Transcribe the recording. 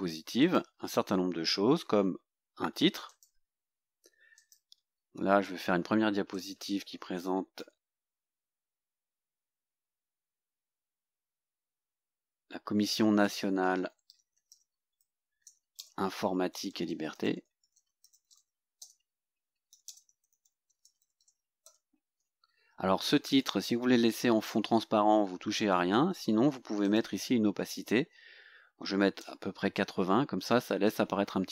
positives un certain nombre de choses comme un titre. Là, je vais faire une première diapositive qui présente la Commission nationale informatique et liberté. Alors ce titre, si vous voulez le laisser en fond transparent, vous touchez à rien. Sinon, vous pouvez mettre ici une opacité. Je vais mettre à peu près 80, comme ça laisse apparaître un